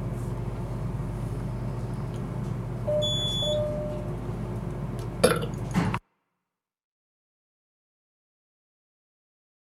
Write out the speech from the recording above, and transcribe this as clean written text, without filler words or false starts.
(no speech)